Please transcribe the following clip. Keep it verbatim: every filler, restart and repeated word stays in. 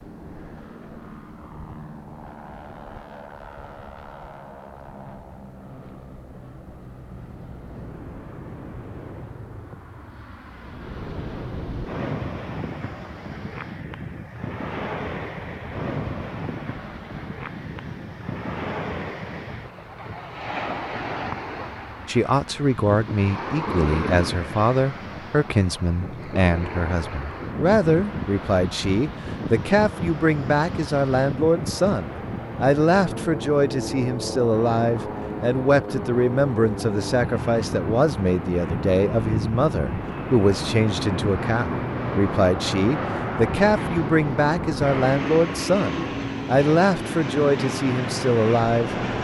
She ought to regard me equally as her father, her kinsman, and her husband. Rather, replied she, the calf you bring back is our landlord's son. I laughed for joy to see him still alive, and wept at the remembrance of the sacrifice that was made the other day of his mother, who was changed into a cow. Replied she, the calf you bring back is our landlord's son. I laughed for joy to see him still alive,